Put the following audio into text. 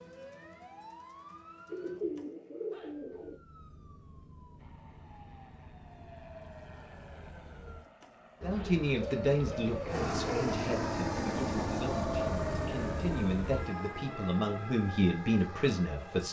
Without any of the dazed look and strange heritage which had developed him to continue indebted the people among whom he had been a prisoner for